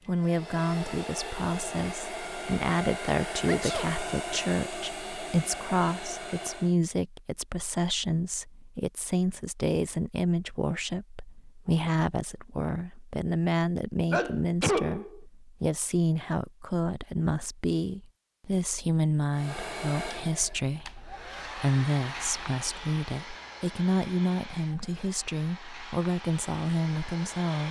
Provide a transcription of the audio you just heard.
When we have gone through this process and added thereto the Catholic Church, its cross, its music, its processions, its saints' days and image worship, we have, as it were, been the man that made the minster. We have seen how it could and must be. This human mind wrote history, and this must read it. They cannot unite him to history or reconcile him with themselves.